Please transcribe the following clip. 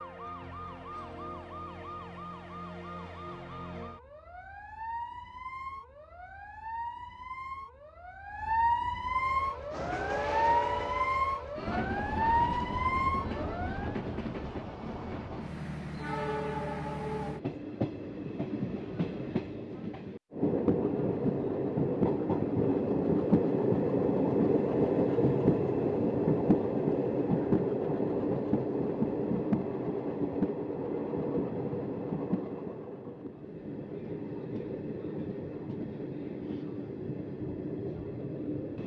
(no speech)